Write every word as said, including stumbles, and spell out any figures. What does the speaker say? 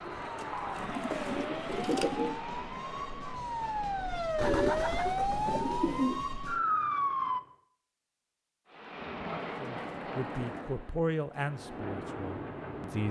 Would be corporeal and spiritual. These